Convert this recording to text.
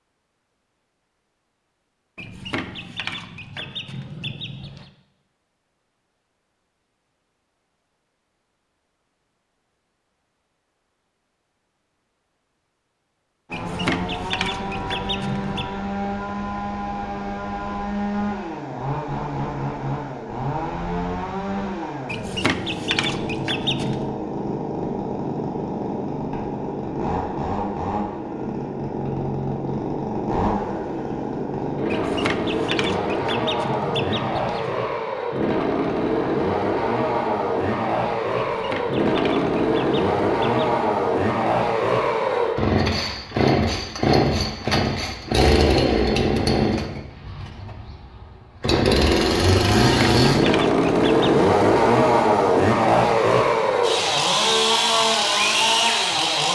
(no speech)